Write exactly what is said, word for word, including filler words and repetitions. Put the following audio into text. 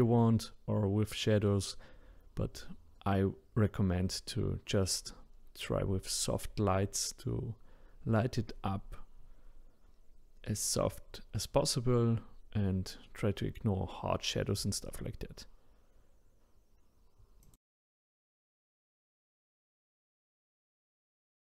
you want or with shadows, but I recommend to just try with soft lights to light it up as soft as possible and try to ignore hard shadows and stuff like that.